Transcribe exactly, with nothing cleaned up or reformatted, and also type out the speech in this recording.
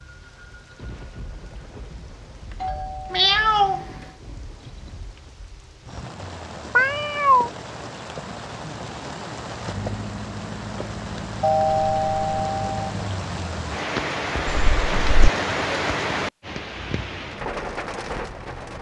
Meow. Meow.